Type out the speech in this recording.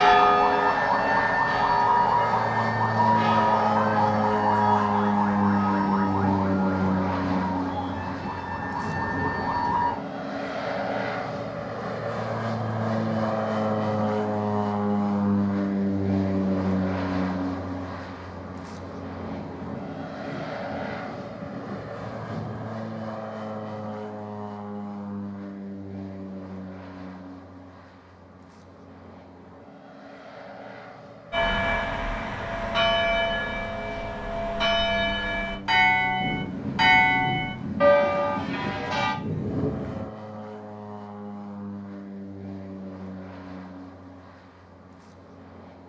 (no speech)